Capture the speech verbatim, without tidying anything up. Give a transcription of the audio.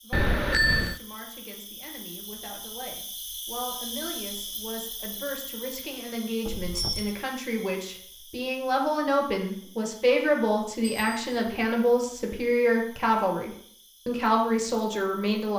to march against the enemy without delay, while Emilius was adverse to risking an engagement in a country which, being level and open, was favorable to the action of Hannibal's superior cavalry. One cavalry soldier remained alive.